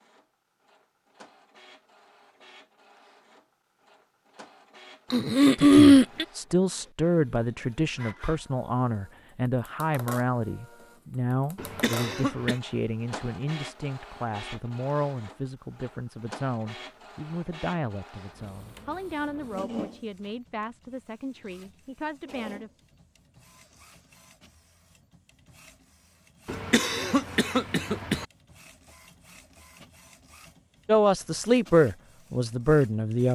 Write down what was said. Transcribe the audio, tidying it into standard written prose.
Still stirred by the tradition of personal honor and a high morality. Now, it was differentiating into an indistinct class with a moral and physical difference of its own, even with a dialect of its own. Pulling down on the rope which he had made fast to the second tree, he caused a banner to... Show us the sleeper, was the burden of the